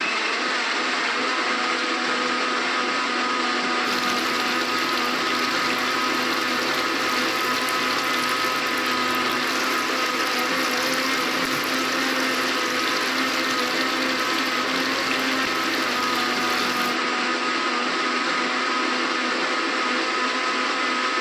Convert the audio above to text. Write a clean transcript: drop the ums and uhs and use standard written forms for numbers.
(no speech)